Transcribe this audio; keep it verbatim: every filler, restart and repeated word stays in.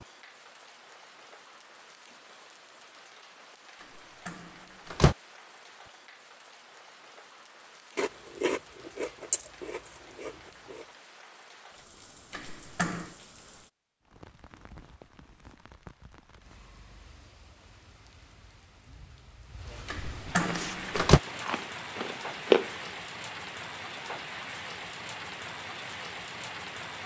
(no speech)